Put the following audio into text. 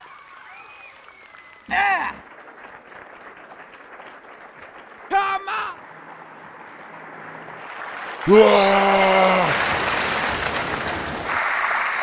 Ass! Come on!